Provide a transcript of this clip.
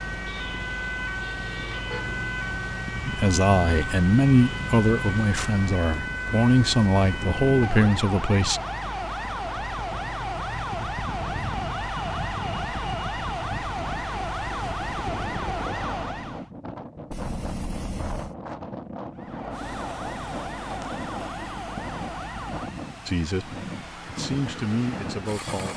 As I and many other of my friends are. Morning sunlight, the whole appearance of the place sees it. It seems to me it's about all